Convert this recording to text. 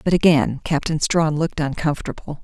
But again, Captain Strawn looked uncomfortable.